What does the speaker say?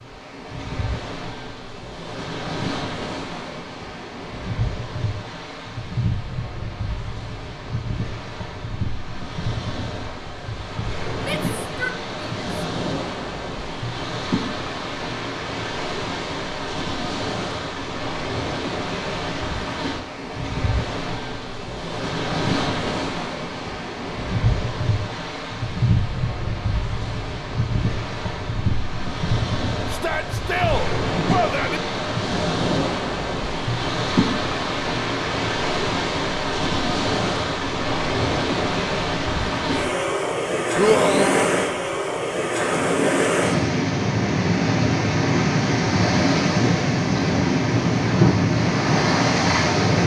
(no speech)